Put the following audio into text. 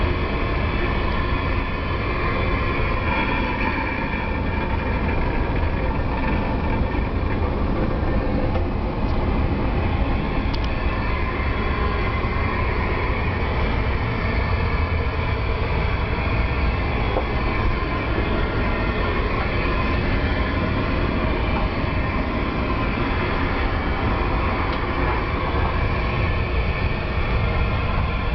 (no speech)